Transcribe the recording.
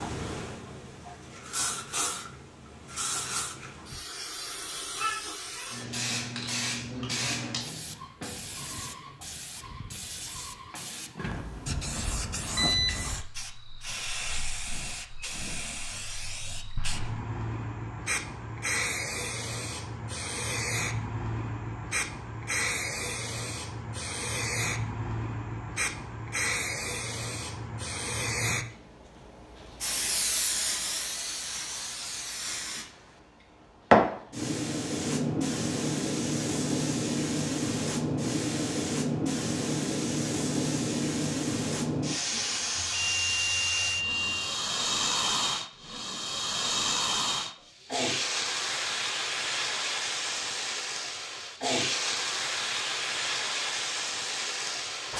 (no speech)